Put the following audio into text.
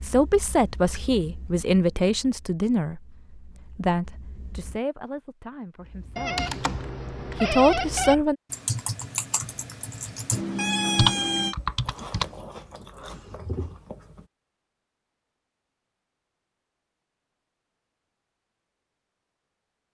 So beset was he with invitations to dinner that, to save a little time for himself, he told his servant